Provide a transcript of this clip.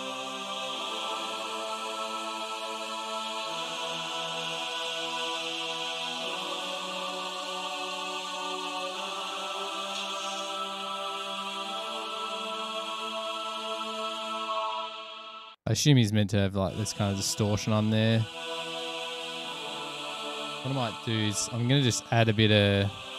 I assume he's meant to have like this kind of distortion on there. What I might do is I'm going to just add a bit of